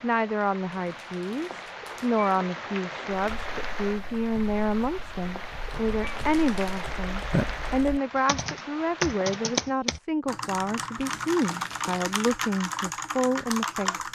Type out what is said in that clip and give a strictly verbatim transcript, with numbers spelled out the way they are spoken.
neither on the high trees, nor on the few shrubs that grew here and there amongst them, were there any blossoms, and in the grass that grew everywhere there was not a single flower to be seen, child looking her full in the face.